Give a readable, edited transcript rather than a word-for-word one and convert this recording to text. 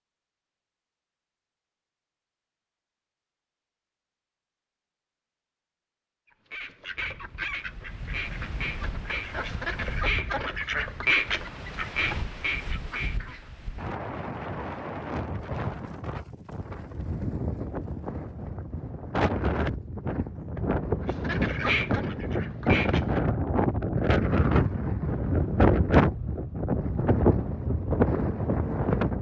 (no speech)